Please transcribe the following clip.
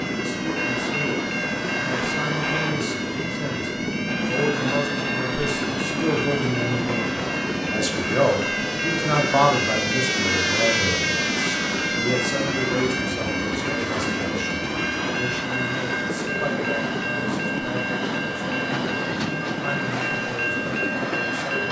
and spirit, have simultaneously intent to hold the multitude like this, still holding them in love. As for Job, he was not bothered by the mystery of the grandeur of things, but yet suddenly raised himself to his very best ability, wishing in the end so like that to promise his powerful and controlling will, time and again, for his own power and sight